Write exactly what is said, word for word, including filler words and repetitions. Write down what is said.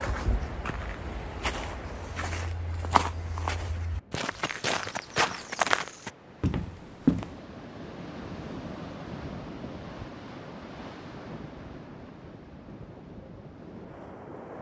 (no speech)